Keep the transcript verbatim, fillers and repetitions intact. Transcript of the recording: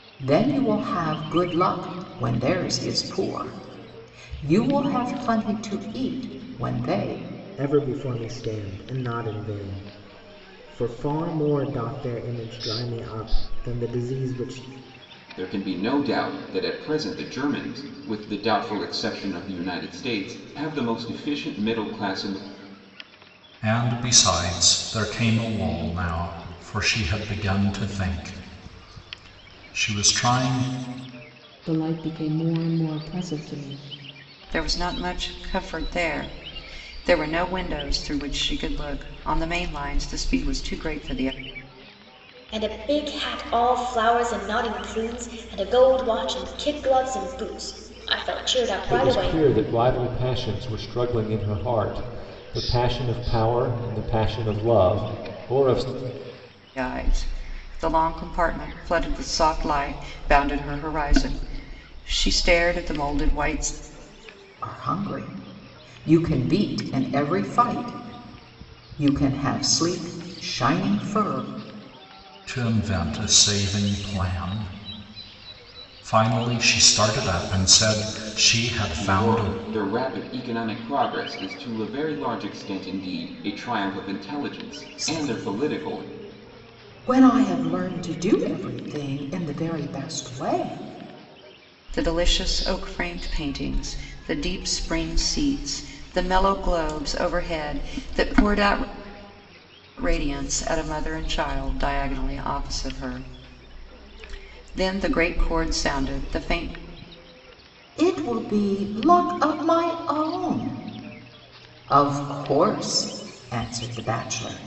Then you will have good luck when theirs is poor. You will have plenty to eat when they ever before me stand, and not in vain. For far more doth their image dry me up than the disease which... There can be no doubt that at present the Germans, with the doubtful exception of the United States, have the most efficient middle class in the... And besides, there came a wall now, for she had begun to think. She was trying... The light became more and more oppressive to me. There was not much comfort there. There were no windows through which she could look. On the main lines, the speed was too great for the... And a big hat all flowers and nodding plumes, and a gold watch and kid gloves and boots. I felt cheered up right away. It was clear that rival passions were struggling in her heart. The passion of power and the passion of love, or of... Eyes. The long compartment, flooded with soft light, bounded her horizon. She stared at the molded whites. Are hungry. You can beat in every fight. You can have sleek, shining fur. To invent a saving plan. Finally, she started up and said she had found a... Their rapid economic progress is to a very large extent indeed a triumph of intelligence, and their political... When I have learned to do everything in the very best way. The delicious oak-framed paintings, the deep spring seats, the mellow globes overhead that poured out radiance at a mother and child diagonally opposite her. Then the great chord sounded, the faint... It will be luck of my own. Of course, answered the bachelor.